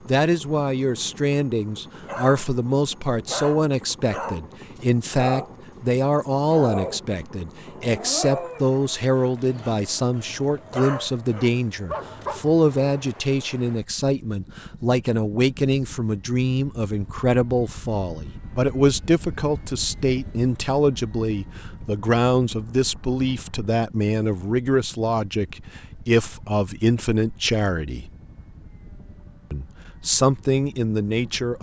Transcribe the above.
That is why your strandings are for the most part so unexpected. In fact, they are all unexpected, except those heralded by some short glimpse of the danger, full of agitation and excitement, like an awakening from a dream of incredible folly. But it was difficult to state intelligibly the grounds of this belief to that man of rigorous logic, if of infinite charity. Something in the nature